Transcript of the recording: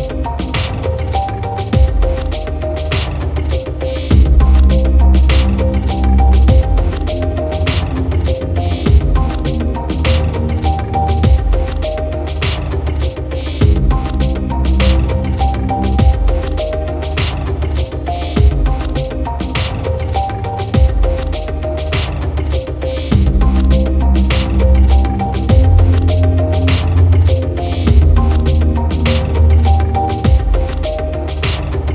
(no speech)